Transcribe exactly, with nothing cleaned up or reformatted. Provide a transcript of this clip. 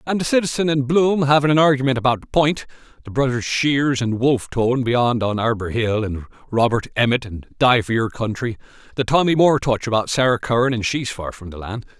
and the Citizen and Bloom having an argument about the point. The brothers Shears and Wolftone beyond on Arbour Hill, and Robert Emmett and Die For Your Country. The Tommy Moore touch about Sarah Curran and She's Far From The Land.